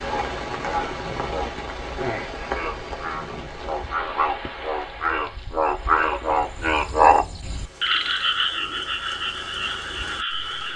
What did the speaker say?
(no speech)